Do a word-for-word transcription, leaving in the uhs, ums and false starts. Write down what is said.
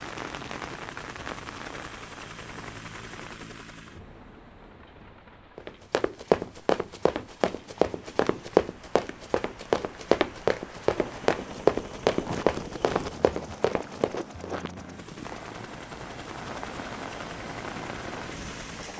(no speech)